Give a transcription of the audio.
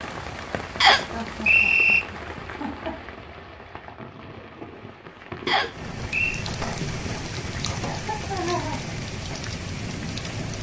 (no speech)